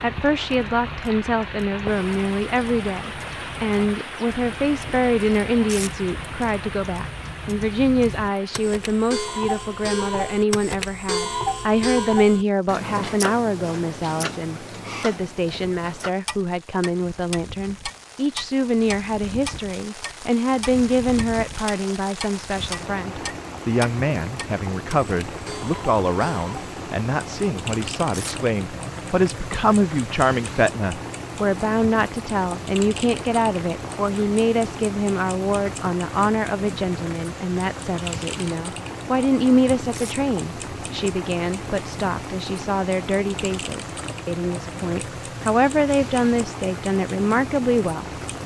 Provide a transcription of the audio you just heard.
At first she had locked himself in her room nearly every day, and, with her face buried in her Indian suit, cried to go back. In Virginia's eyes, she was the most beautiful grandmother anyone ever had. "I heard them in here about half an hour ago, Miss Allison," said the station master, who had come in with a lantern. Each souvenir had a history, and had been given her at parting by some special friend. The young man, having recovered, looked all around, and not seeing what he sought, exclaimed, "What has become of you, charming Fetnah?" "We're bound not to tell, and you can't get out of it, for he made us give him our word on the honor of a gentleman, and that settles it, you know." "Why didn't you meet us at the train?" she began, but stopped as she saw their dirty faces, stating this point. "However they've done this, they've done it remarkably well.